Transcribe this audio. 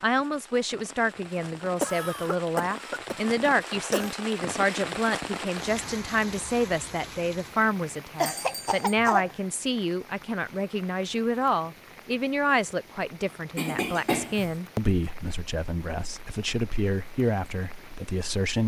"I almost wish it was dark again," the girl said with a little laugh. "In the dark, you seem to me the Sergeant Blunt who came just in time to save us that day the farm was attacked. But now I can see you, I cannot recognize you at all. Even your eyes look quite different in that black skin." Be, Mr. Chaffanbrass, if it should appear hereafter that the assertion